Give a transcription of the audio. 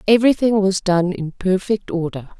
Everything was done in perfect order.